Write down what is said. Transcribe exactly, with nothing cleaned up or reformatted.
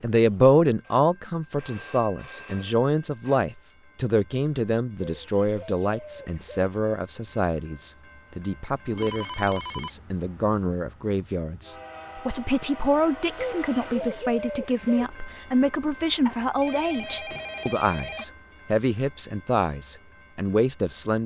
And they abode in all comfort and solace and joyance of life, till there came to them the destroyer of delights and severer of societies, the depopulator of palaces and the garnerer of graveyards. What a pity poor old Dixon could not be persuaded to give me up and make a provision for her old age. Old eyes, heavy hips and thighs, and waist of slender